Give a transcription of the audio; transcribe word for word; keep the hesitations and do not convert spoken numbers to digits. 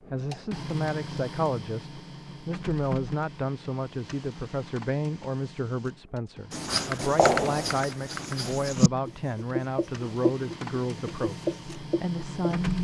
As a systematic psychologist, Mister Mill has not done so much as either Professor Bain or Mister Herbert Spencer. A bright, black-eyed Mexican boy of about ten ran out to the road as the girls approached. And the sun